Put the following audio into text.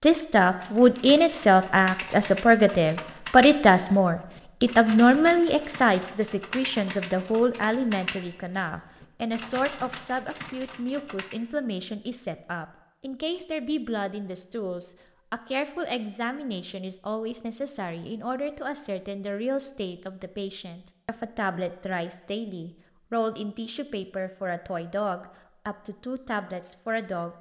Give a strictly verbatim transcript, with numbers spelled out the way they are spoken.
This stuff would in itself act as a purgative, but it does more. It abnormally excites the secretions of the whole alimentary canal, and a sort of subacute mucous inflammation is set up. In case there be blood in the stools, a careful examination is always necessary in order to ascertain the real state of the patient. Of a tablet thrice daily, rolled in tissue paper for a toy dog, up to two tablets for a dog